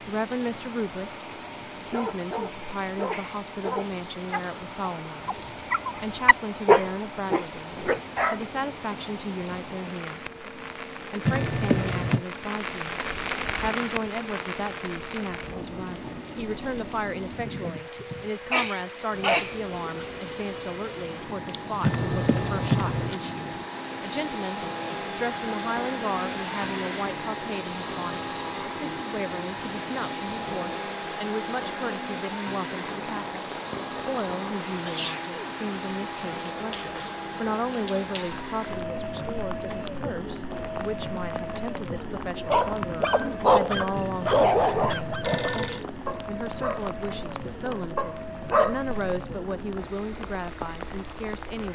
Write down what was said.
The Reverend Mr. Rupert, kinsman to the proprietor of the hospitable mansion where it was solemnized, and chaplain to the Baron of Bradwardine, had the satisfaction to unite their hands, and Frank Stanley acted as bridesman, having joined Edward with that view soon after his arrival. He returned the fire ineffectually, and his comrades, starting up at the alarm, advanced alertly toward the spot from which the first shot had issued. A gentleman, dressed in the Highland garb and having a white cockade in his bonnet, assisted Waverley to dismount from his horse, and with much courtesy bid him welcome to the castle. Spoil, his usual object, seemed in this case neglected, for not only Waverley's property was restored, but his purse, which might have tempted this professional plunderer, had been all along suffered to remain under protection, when her circle of wishes was so limited that none arose but what he was willing to gratify, and scarce any